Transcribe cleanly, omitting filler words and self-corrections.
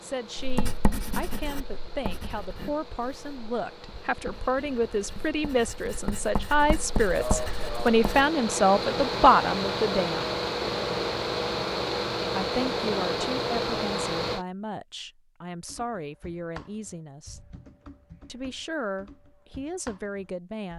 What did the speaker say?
Said she, "I can't but think how the poor parson looked after parting with his pretty mistress in such high spirits when he found himself at the bottom of the dam." "I think you are too apprehensive by much. I am sorry for your uneasiness. To be sure, he is a very good man,